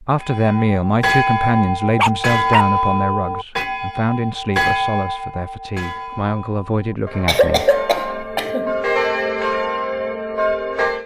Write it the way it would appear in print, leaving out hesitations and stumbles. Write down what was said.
After their meal, my two companions laid themselves down upon their rugs, and found in sleep a solace for their fatigue. My uncle avoided looking at me.